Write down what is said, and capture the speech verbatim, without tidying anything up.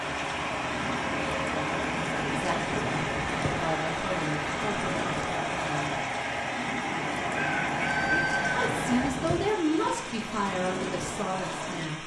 Seems as though there must be fire under the sawdust now.